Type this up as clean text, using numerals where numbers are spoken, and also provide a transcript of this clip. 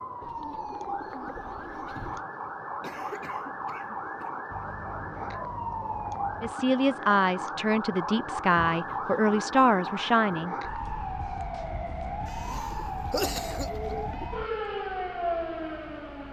As Celia's eyes turned to the deep sky where early stars were shining.